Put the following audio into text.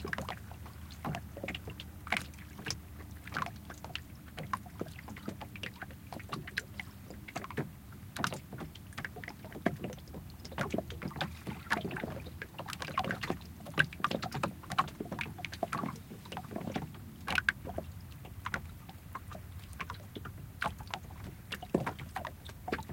(no speech)